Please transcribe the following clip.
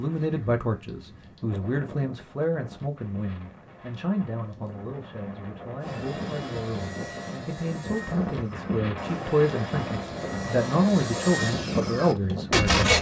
illuminated by torches, whose weird flames flare and smoke and wind, and shine down upon the little sheds which line both sides of the room, and contain so tempting a display of cheap toys and trinkets that not only the children, but their elders, are attracted.